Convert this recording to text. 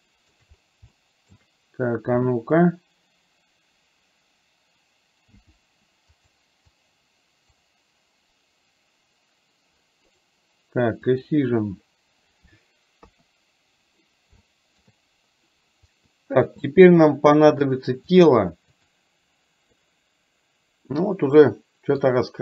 Так, а ну-ка. Так, Concision. Так, теперь нам понадобится тело. Ну вот уже что-то рассказывать.